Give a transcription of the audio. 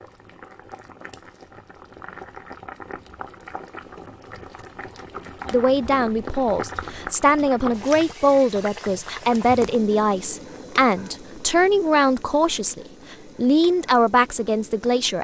The way down we paused, standing upon a great boulder that was embedded in the ice, and, turning round cautiously, leaned our backs against the glacier